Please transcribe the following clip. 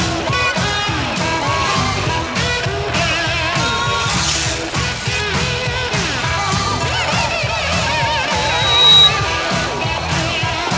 (no speech)